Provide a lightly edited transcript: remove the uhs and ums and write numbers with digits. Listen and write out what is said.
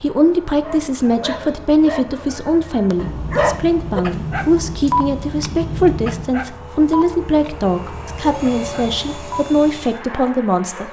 He only practices magic for the benefit of his own family, explained Bang, who was keeping at a respectful distance from the little black dog. Cutting and slashing had no effect upon the monster.